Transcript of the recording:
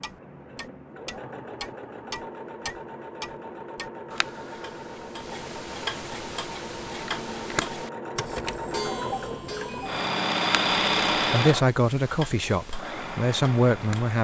And this I got at a coffee shop, where some workmen were having